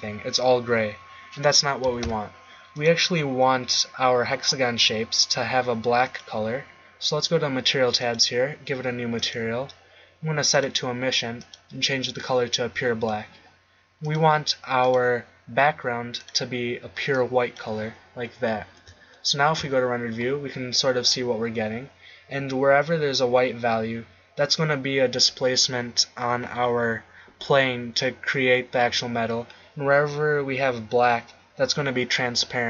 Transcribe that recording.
It's all gray, and that's not what we want. We actually want our hexagon shapes to have a black color. So let's go to Material tabs here, give it a new material. I'm going to set it to emission and change the color to a pure black. We want our background to be a pure white color, like that. So now if we go to rendered view, we can sort of see what we're getting. And wherever there's a white value, that's going to be a displacement on our plane to create the actual metal. And wherever we have black, that's going to be transparent.